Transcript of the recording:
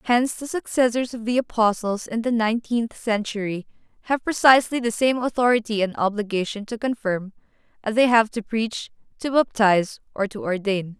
Hence, the successors of the apostles in the 19th century have precisely the same authority and obligation to confirm as they have to preach, to baptize, or to ordain.